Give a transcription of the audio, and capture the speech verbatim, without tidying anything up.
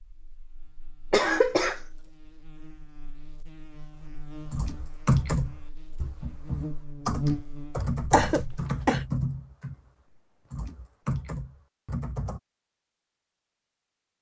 (no speech)